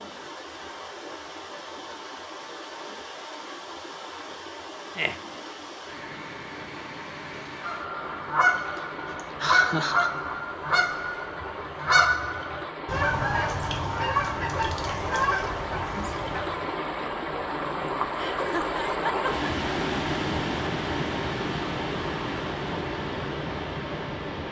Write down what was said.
Eh,